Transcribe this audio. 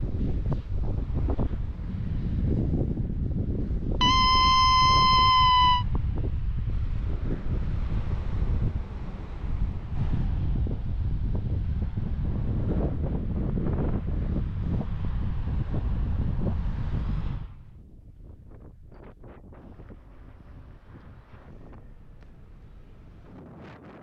(no speech)